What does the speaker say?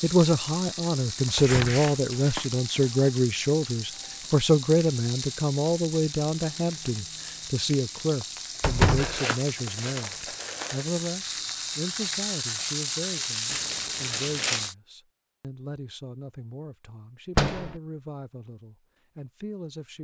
It was a high honor, considering all that rested on Sir Gregory's shoulders, for so great a man to come all the way down to Hampton to see a clerk in the Weights and Measures mail. Nevertheless, in society she was very glad and very joyous. And Letty saw nothing more of Tom. She began to revive a little, and feel as if she